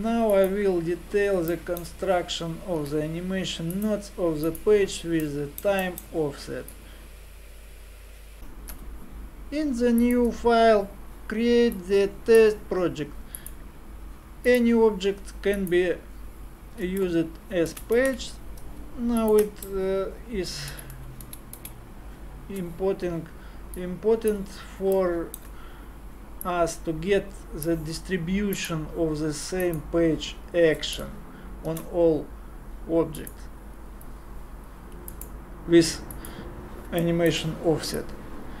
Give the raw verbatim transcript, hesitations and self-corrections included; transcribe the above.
Now I will detail the construction of the animation nodes of the page with the time offset. In the new file, create the test project. Any object can be used as page. Now it uh, is important important for us to get the distribution of the same page action on all objects with animation offset.